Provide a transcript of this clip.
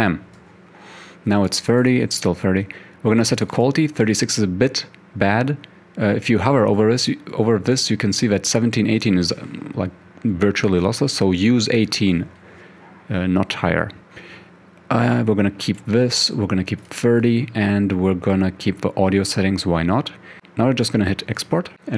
Now it's 30, it's still 30. We're going to set to quality. 36 is a bit bad. If you hover over this, you can see that 17, 18 is like virtually lossless, so use 18, not higher. We're going to keep this, we're going to keep 30, and we're going to keep the audio settings, why not? Now we're just going to hit export, and